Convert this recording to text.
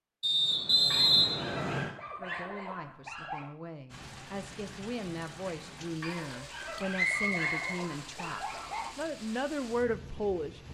Her very life was slipping away, as if when that voice drew near, when that singer became entrapped. Not another word of Polish.